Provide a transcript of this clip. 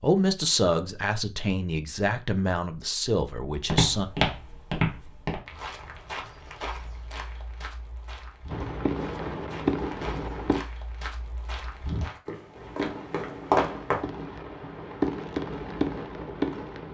Old Mr. Suggs ascertained the exact amount of the silver which his son...